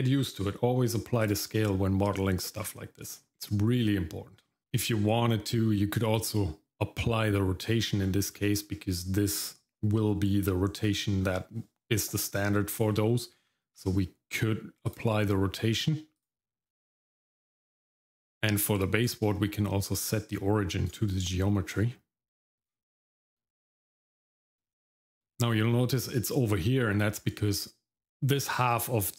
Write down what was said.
Get used to it. Always apply the scale when modeling stuff like this. It's really important. If you wanted to, you could also apply the rotation in this case, because this will be the rotation that is the standard for those. So we could apply the rotation. And for the baseboard, we can also set the origin to the geometry. Now you'll notice it's over here, and that's because this half of